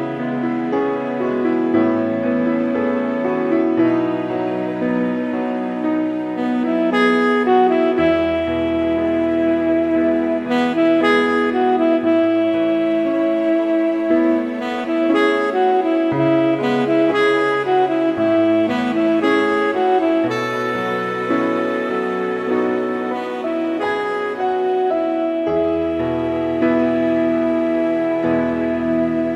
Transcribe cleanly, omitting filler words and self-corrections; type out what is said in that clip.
(no speech)